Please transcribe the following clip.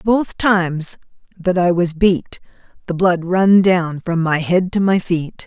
Both times that I was beat, the blood run down from my head to my feet.